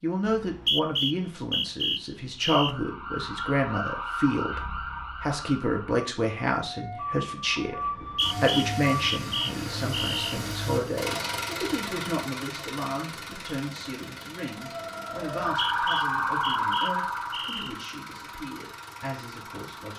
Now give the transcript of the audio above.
You will know that one of the influences of his childhood was his grandmother, Field, housekeeper of Blakesware House in Hertfordshire, at which mansion he sometimes spent his holidays. It was not in the least alarmed at the turn of Celia's ring, when a vast chasm opened in the earth, into which she disappeared, as is of course most